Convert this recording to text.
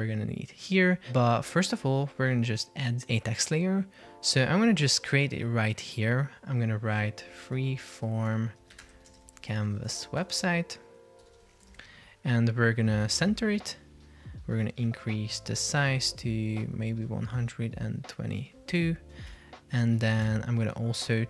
we're gonna need here. But first of all, we're gonna just add a text layer. So I'm gonna just create it right here. I'm gonna write freeform canvas website, and we're gonna center it. We're gonna increase the size to maybe 122. And then I'm gonna also